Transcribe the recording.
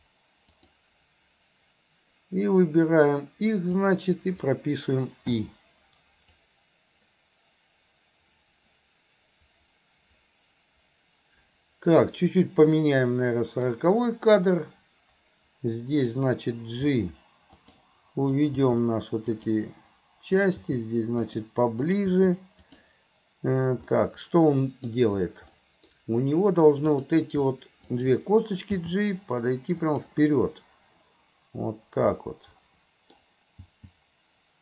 И выбираем их, значит, и прописываем «и». Так, чуть-чуть поменяем, наверное, 40-й кадр. Здесь, значит, G. Уведем нас вот эти части. Здесь, значит, поближе. Так, что он делает? У него должны вот эти вот две косточки G подойти прямо вперед. Вот так вот.